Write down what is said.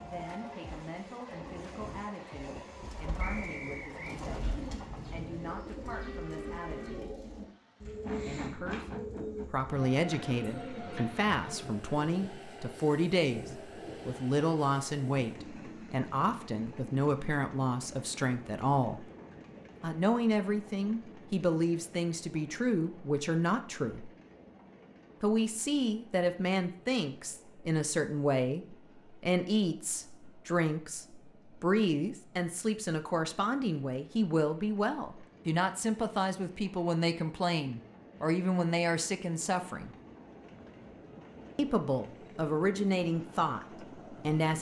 Then take a mental and physical attitude in harmony with this sensation, and do not depart from this attitude. Any person, properly educated, can fast from 20 to 40 days with little loss in weight, and often with no apparent loss of strength at all. Knowing everything, he believes things to be true which are not true. But we see that if man thinks in a certain way, and eats, drinks, breathes, and sleeps in a corresponding way, he will be well. Do not sympathize with people when they complain, or even when they are sick and suffering. Capable of originating thought, and as